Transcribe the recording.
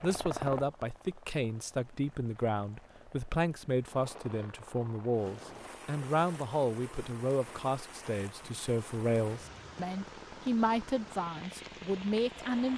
This was held up by thick canes stuck deep in the ground, with planks made fast to them to form the walls, and round the hole we put a row of cask staves to serve for rails. Then he might advance, would make an